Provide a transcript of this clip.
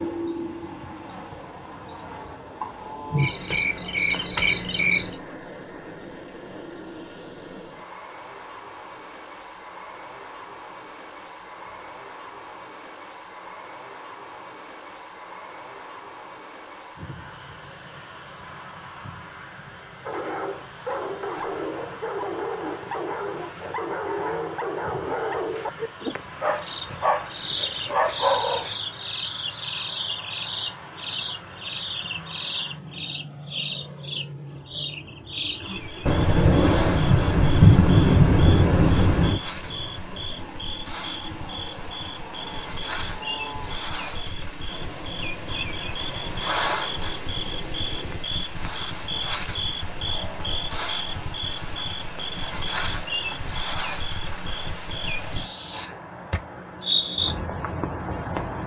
(no speech)